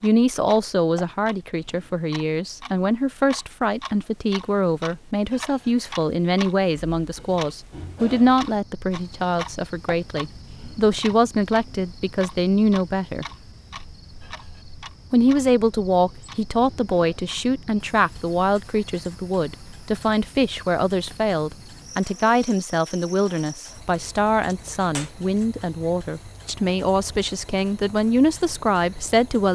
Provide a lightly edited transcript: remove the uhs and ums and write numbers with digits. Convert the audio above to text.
Eunice also was a hardy creature for her years, and when her first fright and fatigue were over, made herself useful in many ways among the squaws, who did not let the pretty child suffer greatly, though she was neglected because they knew no better. When he was able to walk, he taught the boy to shoot and trap the wild creatures of the wood, to find fish where others failed, and to guide himself in the wilderness by star and sun, wind and water. May auspicious king, that when Eunice the scribe said to